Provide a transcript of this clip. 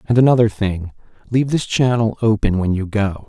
And another thing, leave this channel open when you go.